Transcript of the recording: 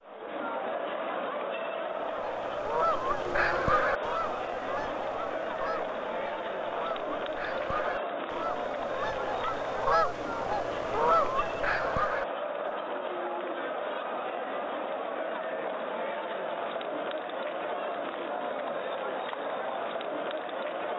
(no speech)